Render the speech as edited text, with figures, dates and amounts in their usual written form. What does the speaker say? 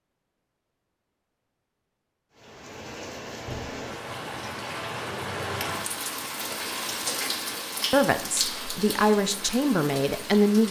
Servants, the Irish chambermaid, and the